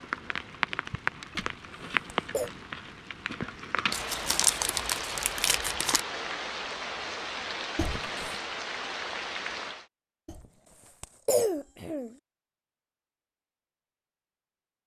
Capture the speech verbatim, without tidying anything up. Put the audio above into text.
(no speech)